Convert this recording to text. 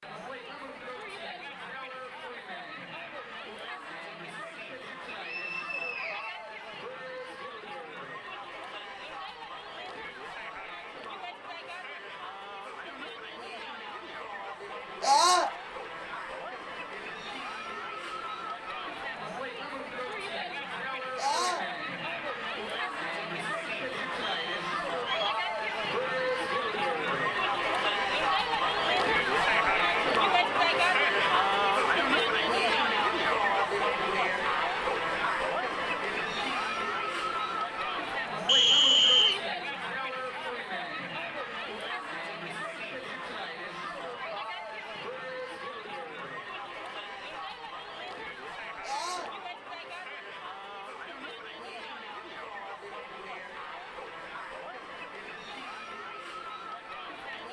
(no speech)